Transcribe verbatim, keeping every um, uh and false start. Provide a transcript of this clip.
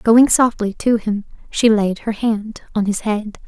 Going softly to him, she laid her hand on his head.